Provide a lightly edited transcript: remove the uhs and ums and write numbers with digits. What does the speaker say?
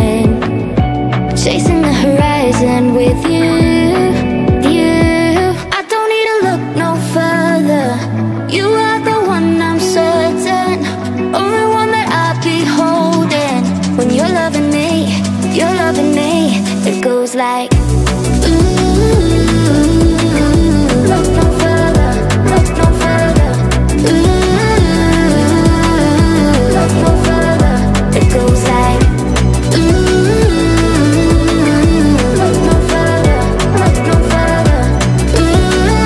chasing the horizon with you. I don't need to look no further. You are the one I'm certain, only one that I'll be holding. When you're loving me, it goes like look no further, look no further. Look no further. It goes like look no further, look no further.